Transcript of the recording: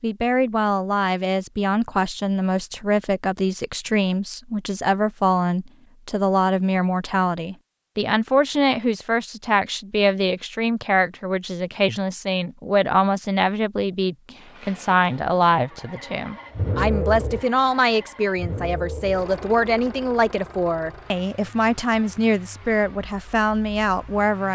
Be buried while alive is, beyond question, the most terrific of these extremes which has ever fallen to the lot of mere mortality. The unfortunate whose first attack should be of the extreme character which is occasionally seen would almost inevitably be consigned alive to the tomb. I'm blessed if in all my experience I ever sailed athwart anything like it afore. If my time is near, the spirit would have found me out wherever